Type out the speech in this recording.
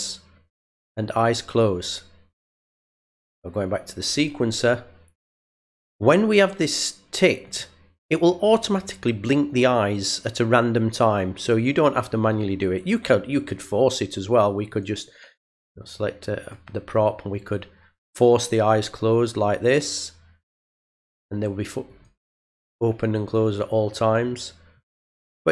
and eyes closed. So going back to the sequencer, when we have this ticked, it will automatically blink the eyes at a random time, so you don't have to manually do it. You could force it as well. We could just select the prop and we could force the eyes closed like this, and they will be opened and closed at all times.